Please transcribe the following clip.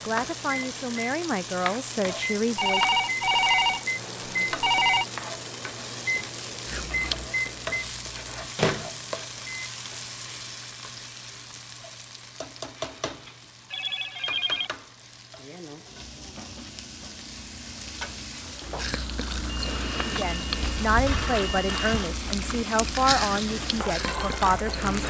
Glad to find you so merry, my girls, said a cheery voice. Ayan, no? Again, not in play but in earnest, and see how far on you can get before father comes